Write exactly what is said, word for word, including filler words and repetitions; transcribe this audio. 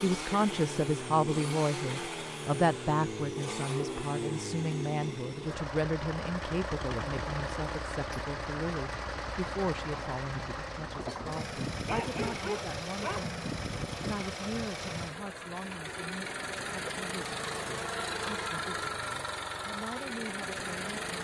He was conscious of his hobbly boyhood, of that backwardness on his part in assuming manhood which had rendered him incapable of making himself acceptable to Lily before she had fallen into the clutches of Crosby. I could not hold that one thing, and I was nearer to my heart's longings than it had ever been. I neither knew how to play